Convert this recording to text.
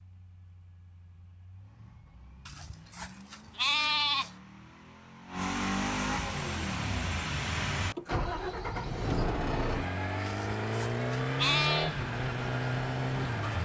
(no speech)